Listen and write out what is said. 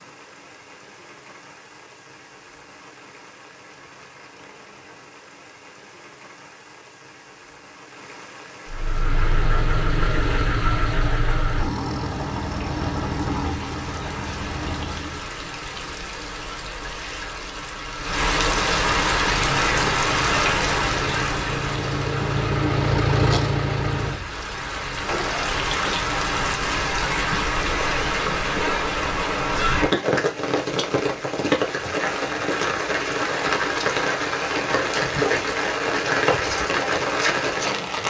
(no speech)